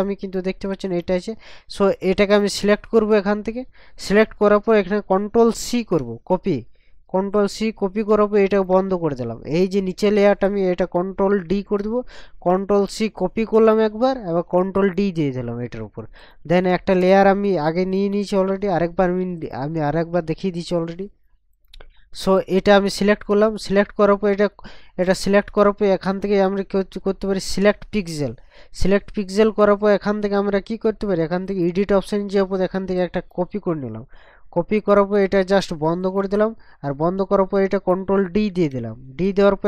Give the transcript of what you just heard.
আমি কিন্তু দেখতে পাচ্ছেন এটা আছে। সো এটাকে আমি সিলেক্ট করব, এখান থেকে সিলেক্ট করার পর এখানে কন্ট্রোল সি করব, কপি, কন্ট্রোল সি কপি করার পর এটা বন্ধ করে দিলাম। এই যে নিচে লেয়ারটা আমি এটা কন্ট্রোল ডি করে দেবো, কন্ট্রোল সি কপি করলাম একবার, এবার কন্ট্রোল ডি দিয়ে দিলাম এটার উপর। দেন একটা লেয়ার আমি আগে নিয়ে নিয়েছি অলরেডি, আমি আরেকবার দেখিয়ে দিয়েছি অলরেডি। সো এটা আমি সিলেক্ট করলাম, সিলেক্ট করার পর এটা সিলেক্ট করার পর এখান থেকে আমরা করতে পারি সিলেক্ট পিক্সেল। সিলেক্ট পিক্সেল করার পর এখান থেকে আমরা কি করতে পারি, এখান থেকে এডিট অপশান যাওয়ার পর এখান থেকে একটা কপি করে নিলাম। কপি করার পর এটা জাস্ট বন্ধ করে দিলাম, আর বন্ধ করার পর এটা কন্ট্রোল ডি দিয়ে দিলাম। ডি দেওয়ার পর